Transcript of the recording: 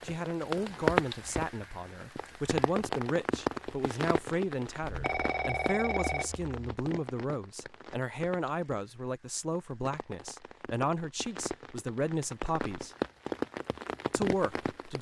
She had an old garment of satin upon her, which had once been rich, but was now frayed and tattered, and fair was her skin than the bloom of the rose, and her hair and eyebrows were like the sloe for blackness, and on her cheeks was the redness of poppies. To work,